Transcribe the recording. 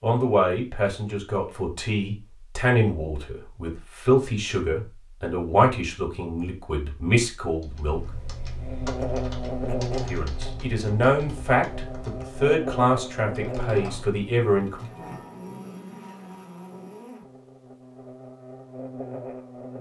On the way, passengers got for tea tannin water with filthy sugar and a whitish-looking liquid miscalled milk. It is a known fact that the third-class traffic pays for the ever-increasing